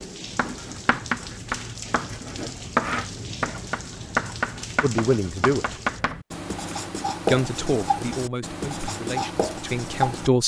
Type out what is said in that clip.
would be willing to do it. Begun to talk of the almost open relations between Count D'Orsay